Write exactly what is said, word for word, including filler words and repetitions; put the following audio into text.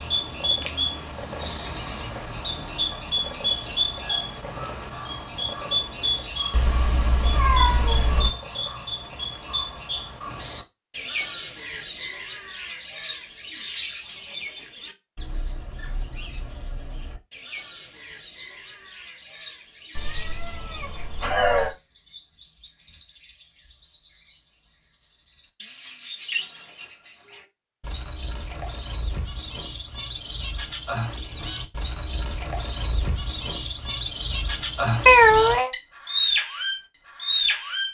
Uh.